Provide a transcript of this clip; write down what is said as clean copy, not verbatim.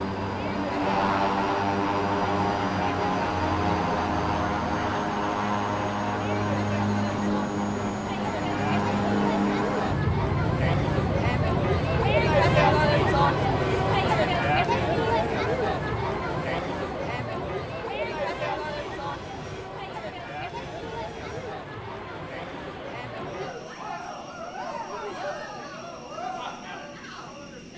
(no speech)